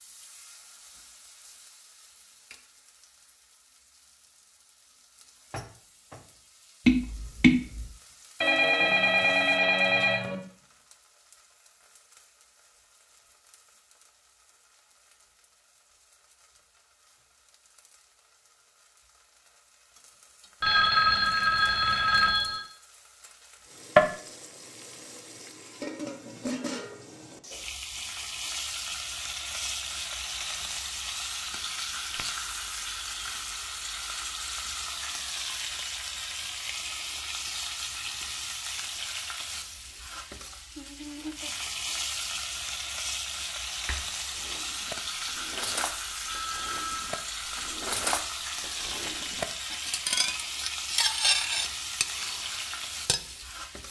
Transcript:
(no speech)